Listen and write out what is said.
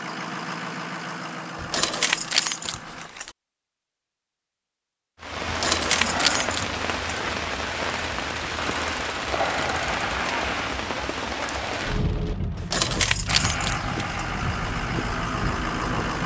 (no speech)